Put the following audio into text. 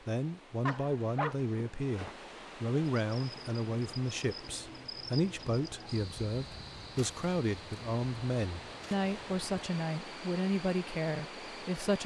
Then, one by one, they reappear, rowing round and away from the ships, and each boat, he observed, was crowded with armed men. Night or such a night, would anybody care? If such